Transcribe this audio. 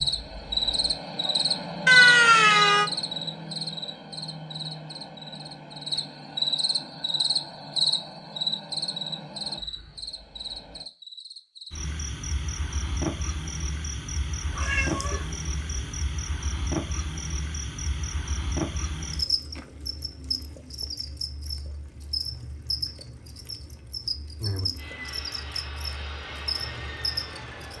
Nah,